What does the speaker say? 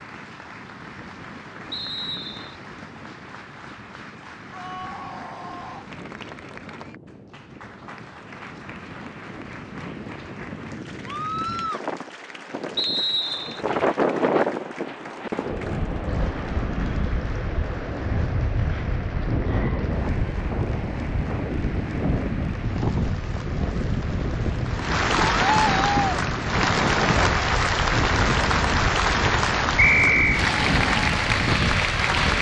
(no speech)